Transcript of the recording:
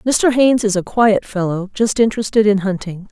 Mr. Haynes is a quiet fellow, just interested in hunting.